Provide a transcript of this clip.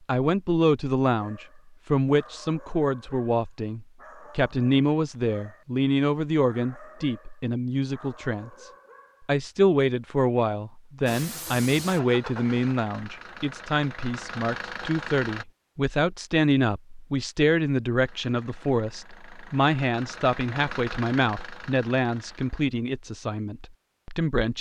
I went below to the lounge, from which some chords were wafting. Captain Nemo was there, leaning over the organ, deep in a musical trance. I still waited for a while. Then I made my way to the main lounge. Its timepiece marked 2:30. Without standing up, we stared in the direction of the forest, my hand stopping halfway to my mouth, Ned Land's completing its assignment. Captain Branch